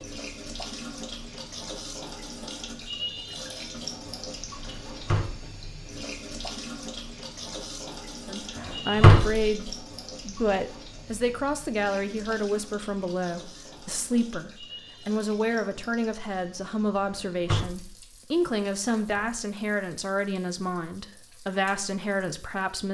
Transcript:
I'm afraid. What? As they crossed the gallery, he heard a whisper from below, the sleeper, and was aware of a turning of heads, a hum of observation, inkling of some vast inheritance already in his mind, a vast inheritance perhaps